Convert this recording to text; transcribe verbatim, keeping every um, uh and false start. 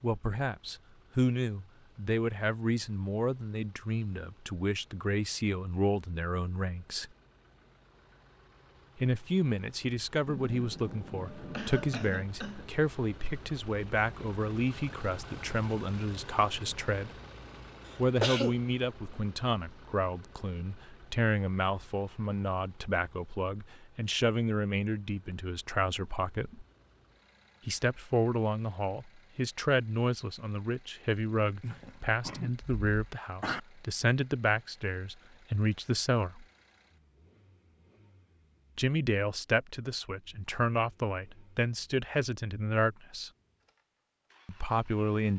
Well, perhaps, who knew, they would have reason more than they'd dreamed of to wish the Gray Seal enrolled in their own ranks. In a few minutes he discovered what he was looking for, took his bearings, carefully picked his way back over a leafy crust that trembled under his cautious tread. "Where the hell do we meet up with Quintana?" growled Clune, tearing a mouthful from a gnawed tobacco plug, and shoving the remainder deep into his trouser pocket. He stepped forward along the hall, his tread noiseless on the rich, heavy rug, passed into the rear of the house, descended the back stairs, and reached the cellar. Jimmie Dale stepped to the switch and turned off the light, then stood hesitant in the darkness. Popularly